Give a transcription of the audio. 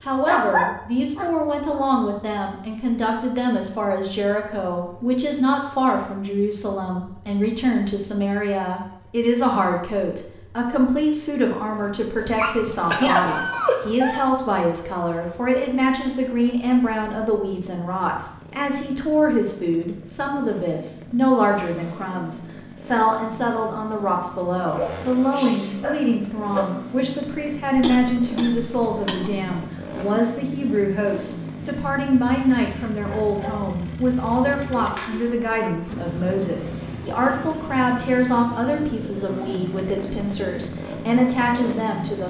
However, these 4 went along with them and conducted them as far as Jericho, which is not far from Jerusalem, and returned to Samaria. It is a hard coat, a complete suit of armor to protect his soft body. He is helped by his color, for it matches the green and brown of the weeds and rocks. As he tore his food, some of the bits, no larger than crumbs, fell and settled on the rocks below. The lowing, bleeding throng, which the priest had imagined to be the souls of the damned, was the Hebrew host, departing by night from their old home, with all their flocks under the guidance of Moses. The artful crab tears off other pieces of weed with its pincers and attaches them to the